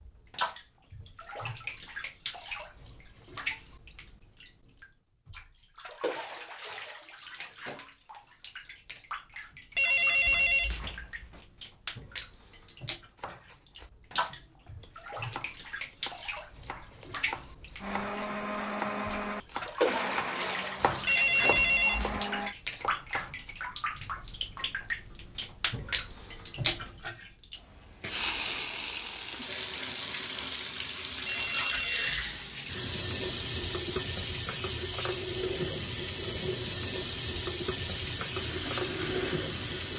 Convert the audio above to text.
(no speech)